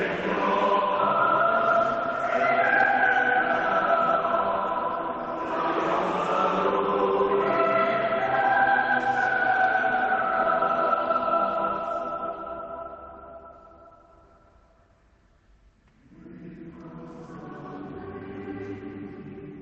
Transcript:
(no speech)